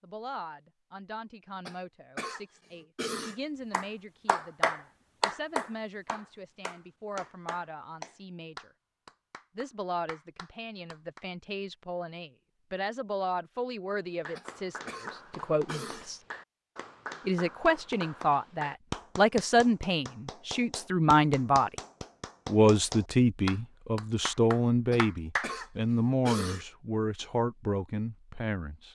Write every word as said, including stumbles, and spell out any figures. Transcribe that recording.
The Ballade, Andante con moto, sixth eighth, begins in the major key of the dominant. The seventh measure comes to a stand before a fermata on C major. This ballade is the companion of the Fantaisie Polonaise, but as a ballade fully worthy of its sisters, to quote Niecks. It is a questioning thought that, like a sudden pain, shoots through mind and body. Was the teepee of the stolen baby, and the mourners were its heartbroken parents.